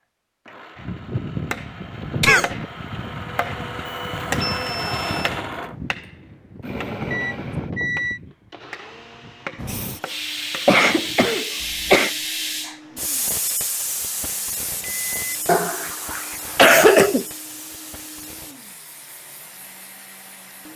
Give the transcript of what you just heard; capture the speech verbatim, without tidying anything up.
(no speech)